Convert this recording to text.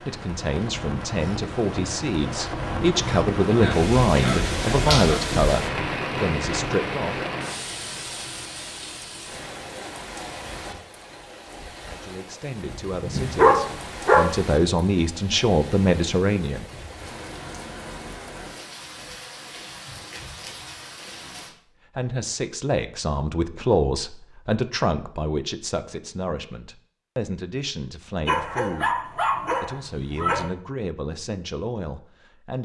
It contains from 10 to 40 seeds, each covered with a little rind of a violet colour. When this is stripped off, gradually extended to other cities, and to those on the eastern shore of the Mediterranean. And has 6 legs armed with claws, and a trunk by which it sucks its nourishment. A pleasant addition to flavoured food. It also yields an agreeable essential oil,